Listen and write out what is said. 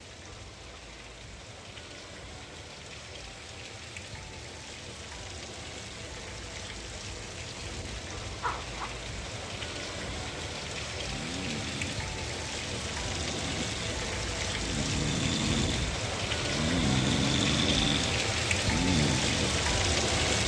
(no speech)